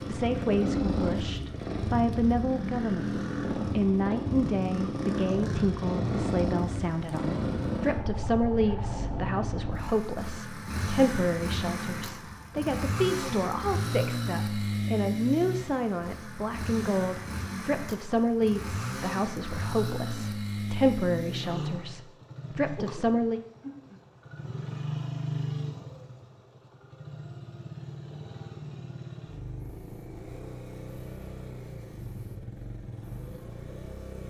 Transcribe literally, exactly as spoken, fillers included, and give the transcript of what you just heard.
safe ways were rushed by a benevolent government. In night and day, the gay tinkle of the sleigh bells sounded on. Stripped of summer leaves, the houses were hopeless, temporary shelters. They got the feed store all fixed up, and a new sign on it, black and gold. Stripped of summer leaves, the houses were hopeless, temporary shelters. Stripped of summer leaves.